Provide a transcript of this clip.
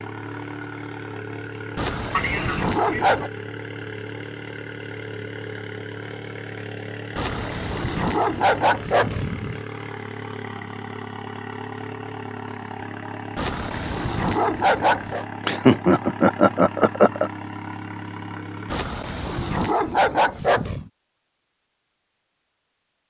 (no speech)